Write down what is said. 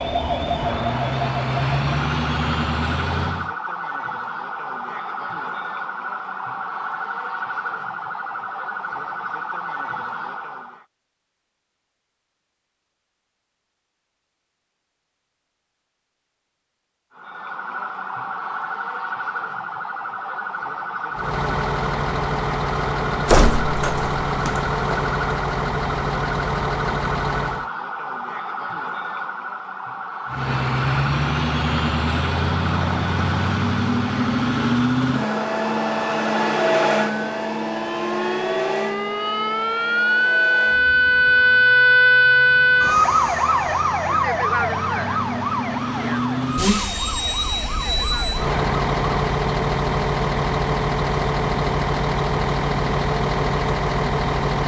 (no speech)